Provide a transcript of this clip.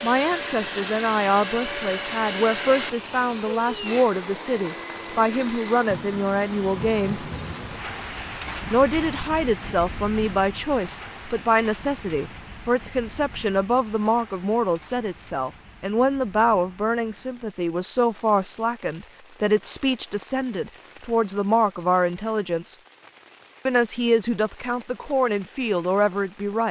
My ancestors and I our birthplace had, where first is found the last ward of the city, by him who runneth in your annual game. Nor did it hide itself from me by choice, but by necessity, for its conception above the mark of mortals set itself, and when the bow of burning sympathy was so far slackened, that its speech descended towards the mark of our intelligence, even as he is who doth count the corn in field or ever it be ripe.